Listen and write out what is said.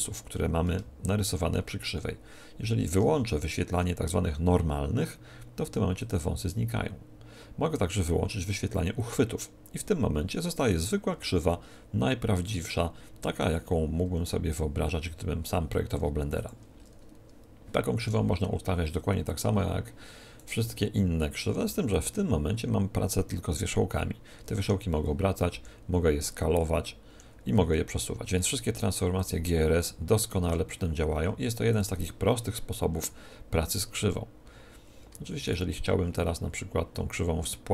które mamy narysowane przy krzywej. Jeżeli wyłączę wyświetlanie tzw. normalnych, to w tym momencie te wąsy znikają. Mogę także wyłączyć wyświetlanie uchwytów i w tym momencie zostaje zwykła krzywa, najprawdziwsza, taka jaką mógłbym sobie wyobrażać, gdybym sam projektował Blendera. Taką krzywą można ustawiać dokładnie tak samo jak wszystkie inne krzywe, z tym, że w tym momencie mam pracę tylko z wierzchołkami. Te wierzchołki mogę obracać, mogę je skalować i mogę je przesuwać, więc wszystkie transformacje GRS doskonale przy tym działają i jest to jeden z takich prostych sposobów pracy z krzywą. Oczywiście, jeżeli chciałbym teraz na przykład tą krzywą